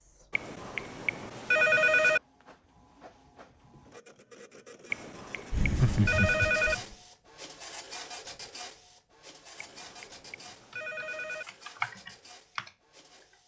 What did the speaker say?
(no speech)